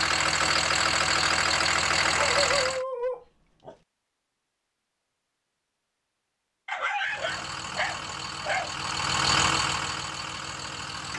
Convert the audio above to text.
(no speech)